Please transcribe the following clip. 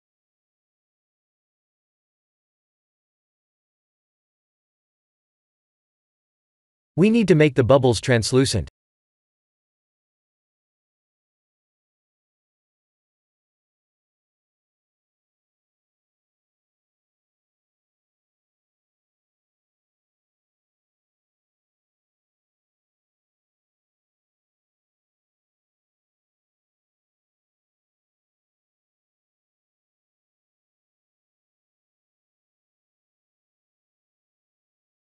We need to make the bubbles translucent.